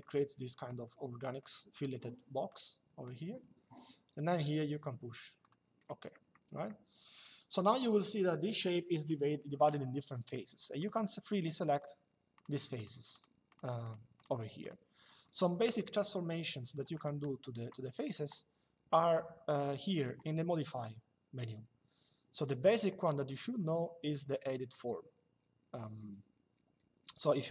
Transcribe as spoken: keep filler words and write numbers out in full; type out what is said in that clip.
it creates this kind of organics filleted box over here, and then here you can push OK, right? So now you will see that this shape is divided in different phases, and you can freely select these phases uh, over here. Some basic transformations that you can do to the to the faces are uh, here in the modify menu. So the basic one that you should know is the edit form. Um, so if